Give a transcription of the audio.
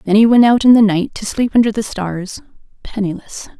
Then he went out in the night to sleep under the stars, penniless.